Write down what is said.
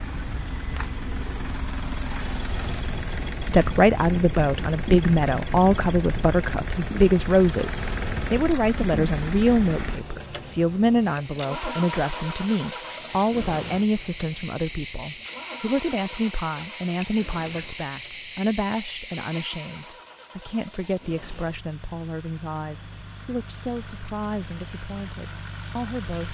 Stepped right out of the boat on a big meadow, all covered with buttercups as big as roses. They were to write the letters on real notepaper, seal them in an envelope, and address them to me, all without any assistance from other people. He looked at Anthony Pye, and Anthony Pye looked back, unabashed and unashamed. I can't forget the expression in Paul Irving's eyes. He looked so surprised and disappointed. All her boast